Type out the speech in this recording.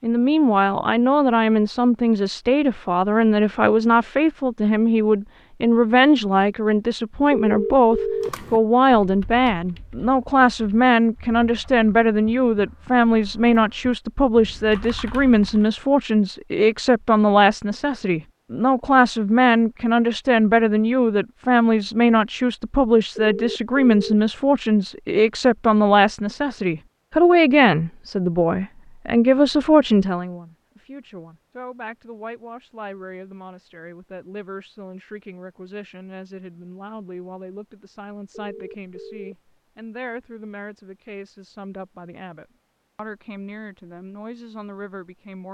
In the meanwhile, I know that I am in some things a state of father, and that if I was not faithful to him, he would, in revenge-like or in disappointment or both, go wild and bad. No class of man can understand better than you that families may not choose to publish their disagreements and misfortunes except on the last necessity. No class of man can understand better than you that families may not choose to publish their disagreements and misfortunes except on the last necessity. "Cut away again," said the boy, "and give us a fortune-telling one, a future one." So back to the whitewashed library of the monastery, with that liver still in shrieking requisition, as it had been loudly while they looked at the silent sight they came to see, and there, through the merits of the case, as summed up by the abbot. Water came nearer to them, noises on the river became more